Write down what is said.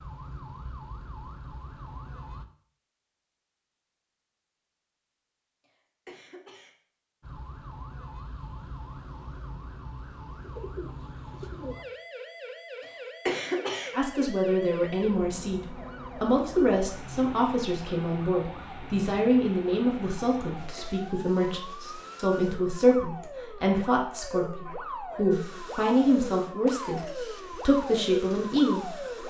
Asked us whether there were any more seed. Amongst the rest, some officers came on board, desiring in the name of the sultan to speak with the merchants, sold into a serpent, and fought the scorpion, who, finding himself worsted, took the shape of an eagle.